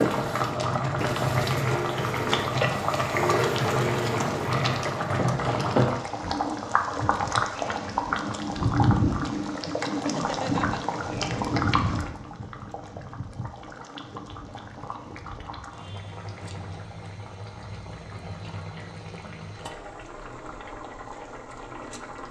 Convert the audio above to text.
(no speech)